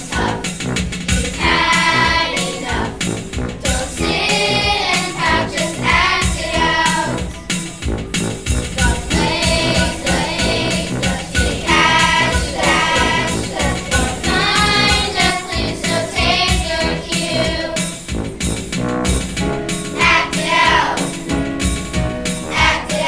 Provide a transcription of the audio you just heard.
(no speech)